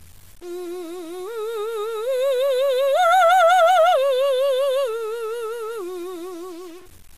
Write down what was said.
(no speech)